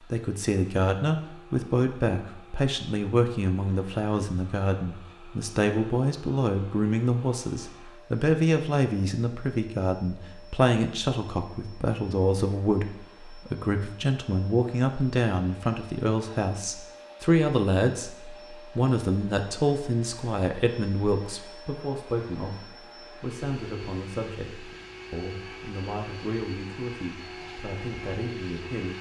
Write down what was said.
They could see the gardener, with bowed back, patiently working among the flowers in the garden, the stable boys below grooming the horses, a bevy of ladies in the privy garden playing at shuttlecock with battledores of wood, a group of gentlemen walking up and down in front of the Earl's house, 3 other lads, one of them that tall thin squire Edmund Wilkes, before spoken of, was sounded upon the subject, or, in the light of real utility, I think that evening of him